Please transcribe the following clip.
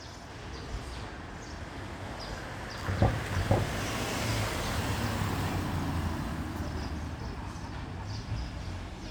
(no speech)